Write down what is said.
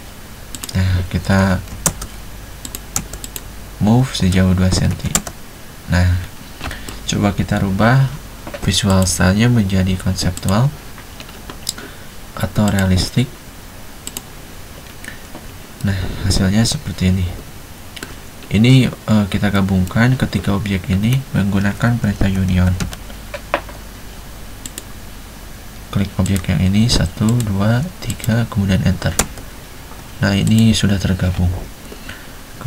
Nah, kita move sejauh 2 cm. Nah, coba kita rubah visual stylenya menjadi konseptual atau realistik. Nah, hasilnya seperti ini. Ini kita gabungkan ketika objek ini menggunakan perintah union. Klik objek yang ini 1, 2, 3, kemudian enter. Nah, ini sudah tergabung.